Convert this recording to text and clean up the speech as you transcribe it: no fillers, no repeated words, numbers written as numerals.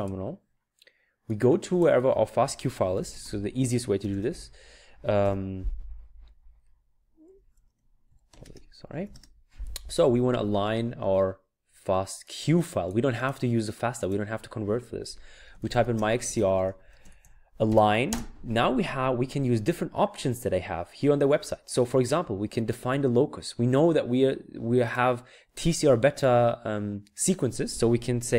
terminal. We go to wherever our FASTQ file is, so the easiest way to do this. So we want to align our FASTQ file. We don't have to use the FASTA. We don't have to convert for this. We type in myxcr align. Now we can use different options that I have here on the website. So for example, we can define the locus. We know that we have TCR beta sequences, so we can say